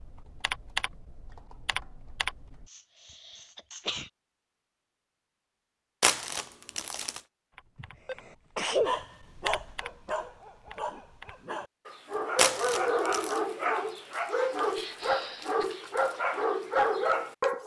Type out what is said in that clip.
(no speech)